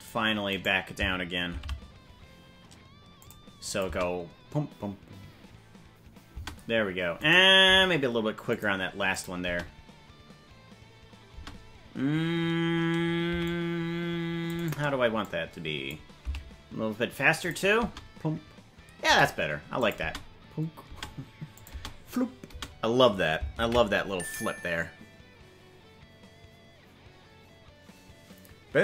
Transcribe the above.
finally back down again. So go... Boom, boom. There we go. And maybe a little bit quicker on that last one there. How do I want that to be? A little bit faster, too? Boom. Yeah, that's better. I like that. Boom. Floop. I love that. I love that little flip there.